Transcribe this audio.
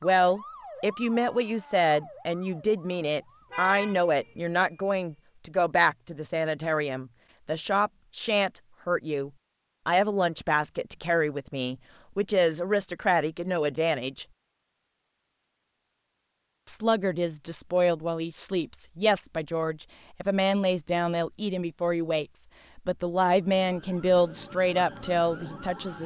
Well, if you meant what you said, and you did mean it, I know it. You're not going to go back to the sanitarium. The shop shan't hurt you. I have a lunch basket to carry with me, which is aristocratic and no advantage. Sluggard is despoiled while he sleeps. Yes, by George. If a man lays down, they'll eat him before he wakes. But the live man can build straight up till he touches